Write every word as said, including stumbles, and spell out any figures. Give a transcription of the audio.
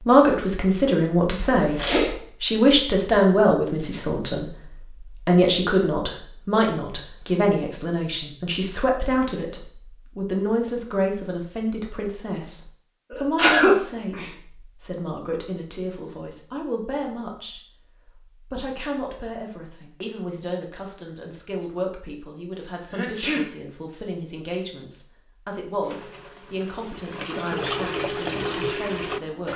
Margaret was considering what to say. She wished to stand well with Missus Thornton, and yet she could not, might not, give any explanation, and she swept out of it with the noiseless grace of an offended princess. "For my mother's sake," said Margaret in a tearful voice, "I will bear much, but I cannot bear everything." Even with his own accustomed and skilled workpeople he would have had some difficulty in fulfilling his engagements. As it was, the incompetence of the Irish chariot seemed to be constrained to their work